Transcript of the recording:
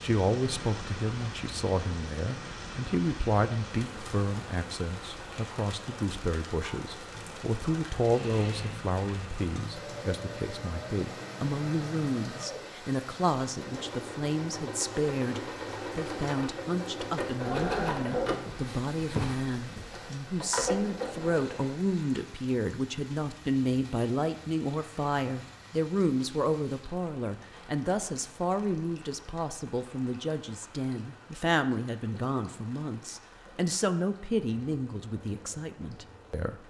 She always spoke to him when she saw him there, and he replied in deep, firm accents across the gooseberry bushes, or through the tall rows of flowering peas, as the case might be. Among the ruins, in a closet which the flames had spared, they found hunched up in one corner the body of a man, in whose seamed throat a wound appeared which had not been made by lightning or fire. Their rooms were over the parlor, and thus as far removed as possible from the judge's den. The family had been gone for months, and so no pity mingled with the excitement.